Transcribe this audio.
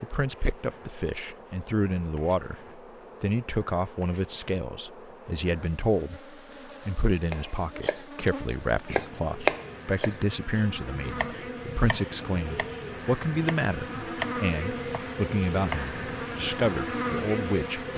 The prince picked up the fish and threw it into the water. Then he took off one of its scales, as he had been told, and put it in his pocket, carefully wrapped in a cloth. Back to the disappearance of the maiden, the prince exclaimed, "What can be the matter?" and, looking about him, discovered the old witch